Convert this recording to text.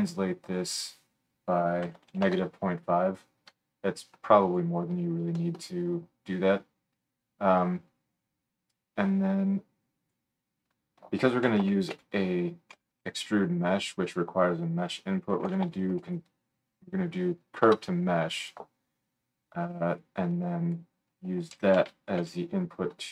translate this by -0.5. That's probably more than you really need to do that. And then, because we're going to use a extrude mesh, which requires a mesh input, we're going to do curve to mesh, and then use that as the input